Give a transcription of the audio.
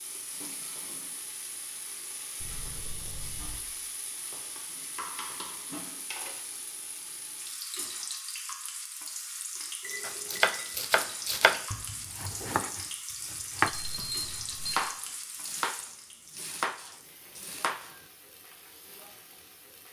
(no speech)